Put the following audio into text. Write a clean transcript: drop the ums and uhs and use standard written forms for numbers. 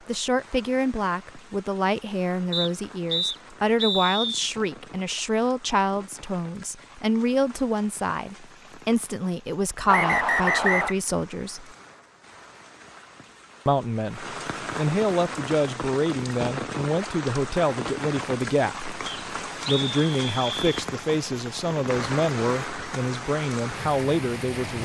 The short figure in black, with the light hair and the rosy ears, uttered a wild shriek in a shrill child's tones and reeled to one side. Instantly, it was caught up by 2 or 3 soldiers. Mountain men. And Hale left the judge berating them and went to the hotel to get ready for the gap, little dreaming how fixed the faces of some of those men were in his brain and how later they were to